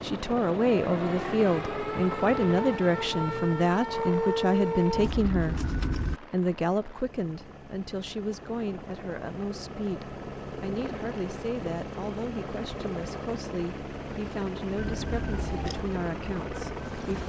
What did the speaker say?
She tore away over the field in quite another direction from that in which I had been taking her, and the gallop quickened until she was going at her utmost speed. I need hardly say that, although he questioned us closely, he found no discrepancy between our accounts.